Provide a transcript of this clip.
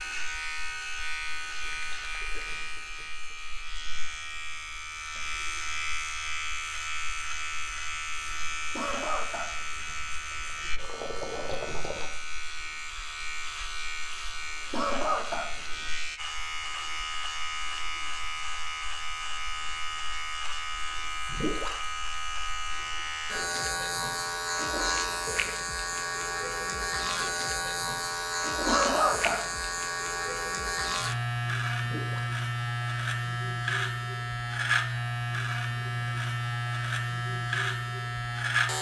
(no speech)